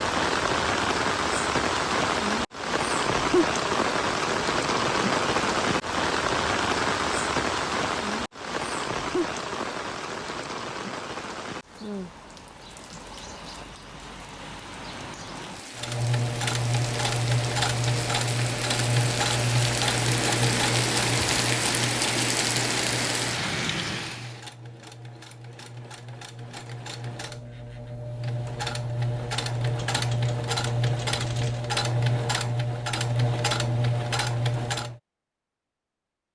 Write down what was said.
(no speech)